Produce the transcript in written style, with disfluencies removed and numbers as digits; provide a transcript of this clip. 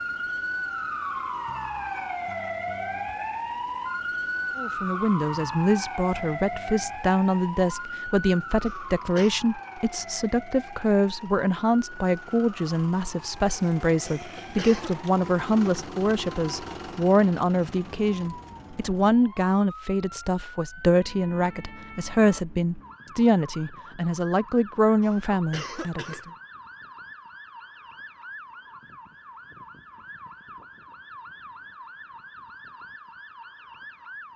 From the windows as Liz brought her wet fist down on the desk with the emphatic declaration. Its seductive curves were enhanced by a gorgeous and massive specimen bracelet, the gift of one of her humblest worshippers, worn in honor of the occasion. Its one gown of faded stuff was dirty and ragged, as hers had been. Christianity, and has a likely grown young family, added Mr.